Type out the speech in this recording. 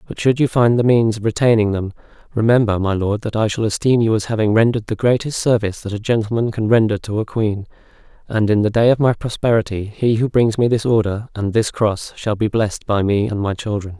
But should you find the means of retaining them, remember, my lord, that I shall esteem you as having rendered the greatest service that a gentleman can render to a queen. And in the day of my prosperity, he who brings me this order and this cross shall be blessed by me and my children."